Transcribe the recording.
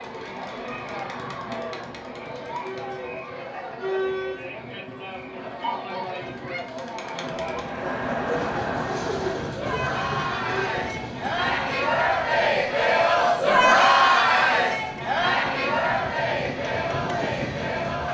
(no speech)